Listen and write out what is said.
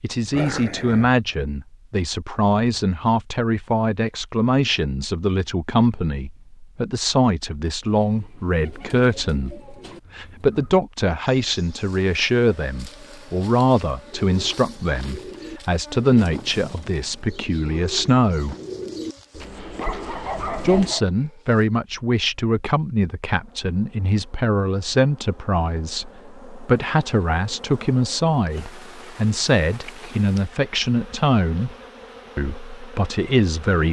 It is easy to imagine the surprise and half-terrified exclamations of the little company at the sight of this long red curtain. But the doctor hastened to reassure them, or rather to instruct them, as to the nature of this peculiar snow. Johnson very much wished to accompany the captain in his perilous enterprise, but Hatteras took him aside and said in an affectionate tone, "But it is very